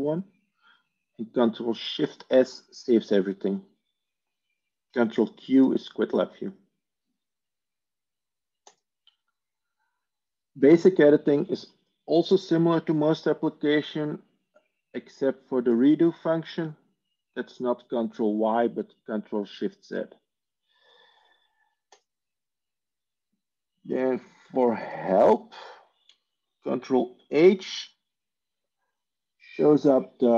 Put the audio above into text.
one. And Ctrl-Shift-S saves everything. Ctrl-Q is quit LabVIEW. Basic editing is also similar to most applications, except for the redo function. That's not Ctrl-Y, but Ctrl-Shift-Z. Then for help, Ctrl-H shows up the